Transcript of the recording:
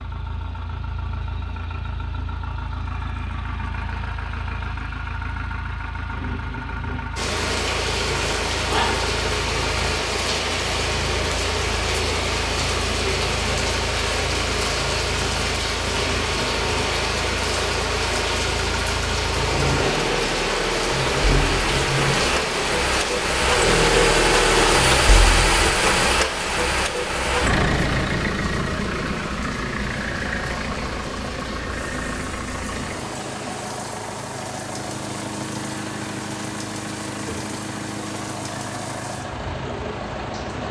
(no speech)